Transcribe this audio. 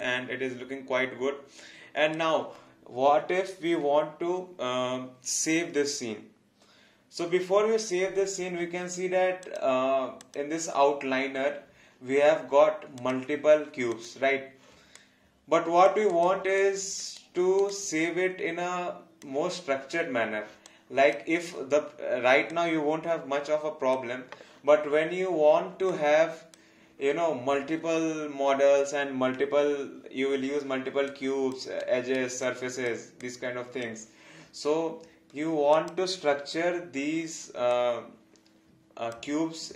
and it is looking quite good. And now what if we want to save this scene? So before we save this scene, we can see that in this outliner we have got multiple cubes, right? But what we want is to save it in a more structured manner. Like if right now you won't have much of a problem, but when you want to have multiple models and you will use multiple cubes, edges, surfaces, these kind of things. So you want to structure these cubes